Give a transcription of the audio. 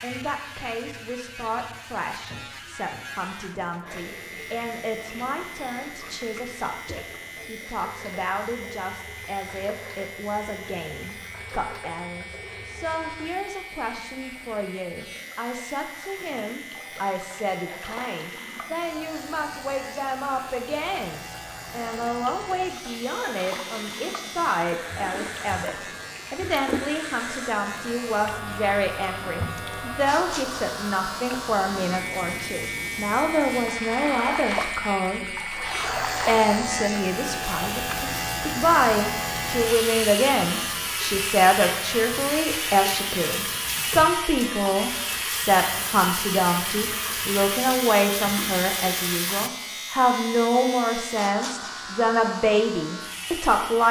In that case, we start fresh, said Humpty Dumpty, and it's my turn to choose a subject. He talks about it just as if it was a game, thought Alice. So here's a question for you. I said to him, I said it plain, then you must wake them up again. And a long way beyond it on each side, Alice added. Evidently, Humpty Dumpty was very angry, though he said nothing for a minute or two. Now there was no other call, and so he decided to say goodbye. Till we meet again, she said as cheerfully as she could. Some people, said Humpty Dumpty, looking away from her as usual, have no more sense than a baby. They talk like